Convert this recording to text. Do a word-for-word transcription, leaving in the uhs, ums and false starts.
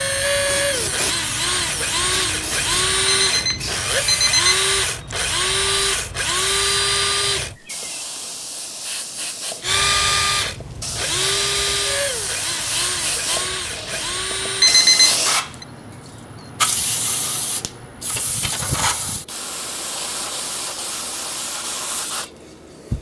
(no speech)